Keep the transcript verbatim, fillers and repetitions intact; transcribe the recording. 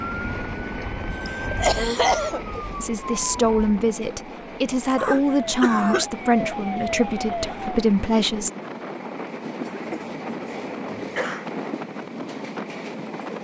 Is this stolen visit? It has had all the charm which the Frenchwoman attributed to forbidden pleasures.